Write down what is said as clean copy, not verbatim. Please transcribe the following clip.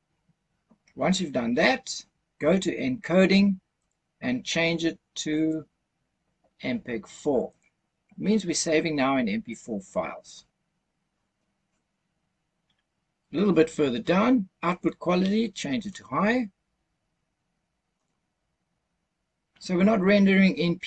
Once you've done that, go to encoding and change it to MPEG-4. It means we're saving now in MP4 files. A little bit further down, output quality, change it to high. So we're not rendering in